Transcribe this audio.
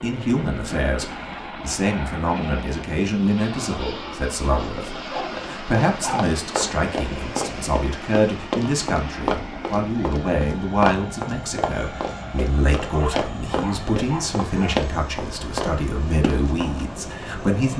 In human affairs, the same phenomenon is occasionally noticeable, said Sir Lulworth. Perhaps the most striking instance of it occurred in this country while you were away in the wilds of Mexico. In late autumn he was putting some finishing touches to a study of meadow weeds, when his